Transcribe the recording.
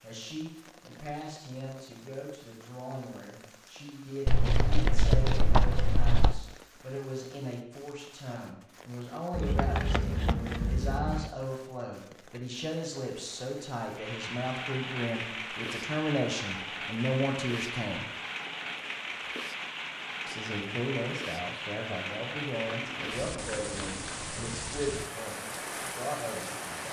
As she passed him to go to the drawing room, she did say times, but it was in a forced tone, and was only about to speak. His eyes overflowed, but he shut his lips so tight that his mouth grew grim with determination, and no more tears came. This is a full-length style, track by Delphi Lawrence, the Rough President, and it's good.